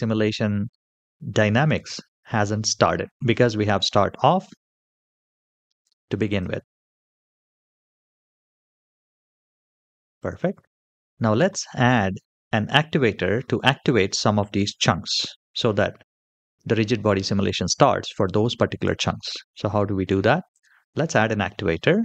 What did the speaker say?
simulation dynamics hasn't started because we have start off to begin with. Perfect. Now let's add an activator to activate some of these chunks so that the rigid body simulation starts for those particular chunks. So how do we do that? Let's add an activator.